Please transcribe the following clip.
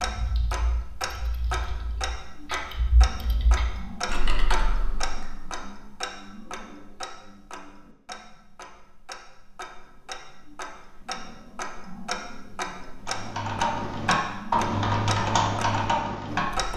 (no speech)